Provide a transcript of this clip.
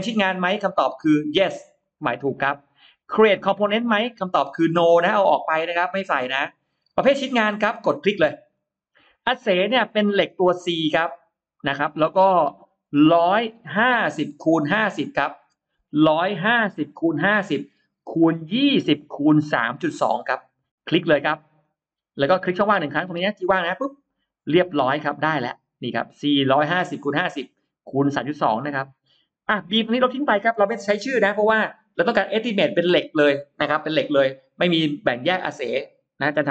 ชิ้นงานไหมคำตอบคือ yes หมายถูกครับ create component ไหมคำตอบคือ no นะเอาออกไปนะครับไม่ใส่นะประเภทชิ้นงานครับกดคลิกเลยอัสเสเนี่ยเป็นเหล็กตัว C ครับนะครับแล้วก็150 คูณ 50ครับ150 คูณ 50คูณ20คูณ 3.2 ครับคลิกเลยครับแล้วก็คลิกช่องว่าง1ครั้งตรงนี้ที่ว่างนะปุ๊บเรียบร้อยครับได้แล้วนี่ครับ C 150 คูณ 50คูณ 3.2 นะครับB ตรงนี้เราทิ้งไปครับเราไม่ใช้ชื่อนะเพราะว่าเราต้องการ estimate เป็นเหล็กเลยนะครับเป็นเหล็กเลยไม่มีแบ่งแยกอาเสนะจะ